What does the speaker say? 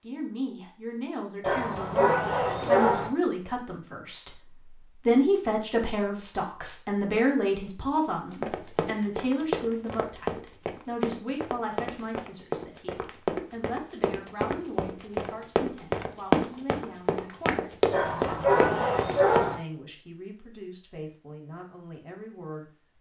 Dear me, your nails are terribly long. I must really cut them first. Then he fetched a pair of stocks, and the bear laid his paws on them, and the tailor screwed them up tight. Now just wait while I fetch my scissors, said he, and left the bear growling away to his heart's content, whilst he lay down in the corner. In anguish, he reproduced faithfully not only every word,